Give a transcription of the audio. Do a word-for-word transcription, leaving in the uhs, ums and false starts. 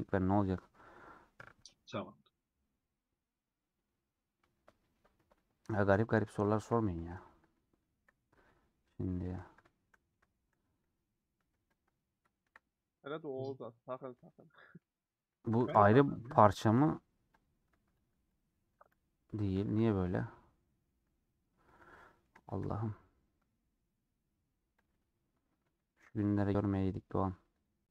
ben ne olacak? Tamam. Ya garip garip sorular sormayın ya. Şimdi. Evet oldu. Sakın sakın. Bu ben ayrı ben. parça mı? Değil. Niye böyle? Allah'ım. Şu günleri görmeyeydik Doğan.